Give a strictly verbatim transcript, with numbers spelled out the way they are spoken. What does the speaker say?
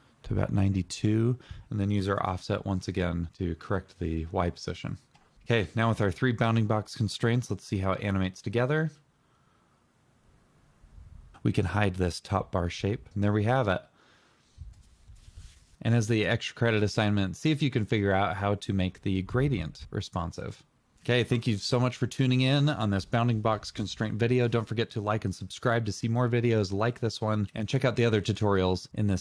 to about ninety-two, and then use our offset once again to correct the Y position. Okay, now with our three bounding box constraints, let's see how it animates together. We can hide this top bar shape, and there we have it. And as the extra credit assignment, see if you can figure out how to make the gradient responsive. Okay, thank you so much for tuning in on this bounding box constraint video. Don't forget to like and subscribe to see more videos like this one, and check out the other tutorials in this